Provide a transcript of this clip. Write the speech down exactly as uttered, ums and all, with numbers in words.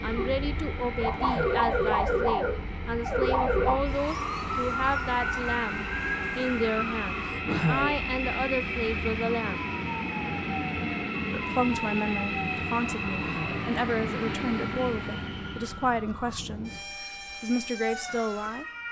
I'm ready to obey thee as thy slave, and the slave of all those who have that lamb in their hands. I and the other slaves of the lamb. It clung to my memory, it haunted me, and ever as it returned it bore with it a disquieting question. Was Mister Graves still alive?